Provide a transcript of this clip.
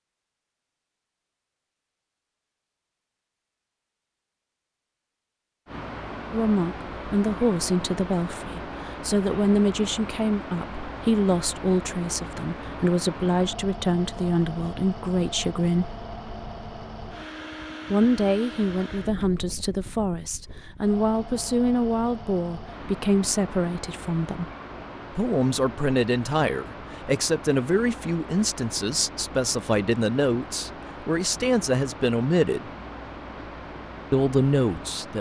Ron up and the horse into the belfry, so that when the magician came up, he lost all trace of them and was obliged to return to the underworld in great chagrin. One day he went with the hunters to the forest, and while pursuing a wild boar, became separated from them. Poems are printed entire, except in a very few instances specified in the notes, where a stanza has been omitted. All the notes that